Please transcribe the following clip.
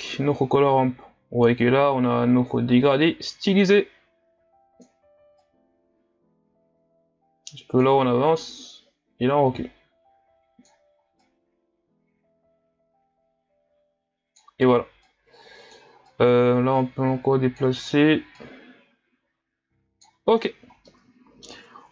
notre color ramp. On voit que là on a notre dégradé stylisé. Parce que là on avance et là on recule. Et voilà. Là on peut encore déplacer. Ok.